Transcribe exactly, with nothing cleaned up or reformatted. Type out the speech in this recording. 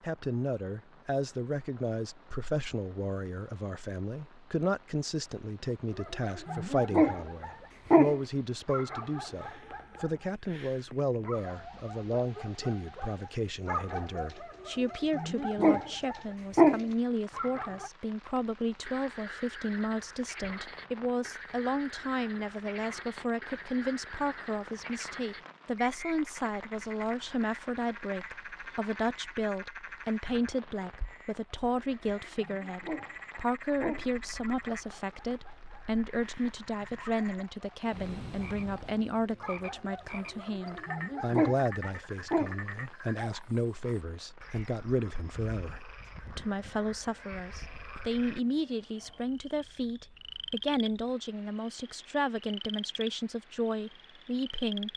Captain Nutter, as the recognized professional warrior of our family, could not consistently take me to task for fighting Conway, nor was he disposed to do so, for the captain was well aware of the long-continued provocation I had endured. She appeared to be a large ship and was coming nearly athwart us, being probably twelve or fifteen miles distant. It was a long time, nevertheless, before I could convince Parker of his mistake. The vessel inside was a large hermaphrodite brig, of a Dutch build, and painted black, with a tawdry gilt figurehead. Parker appeared somewhat less affected, and urged me to dive at random into the cabin and bring up any article which might come to hand. I'm glad that I faced Conway and asked no favors and got rid of him forever. To my fellow sufferers, they immediately sprang to their feet, again indulging in the most extravagant demonstrations of joy, weeping,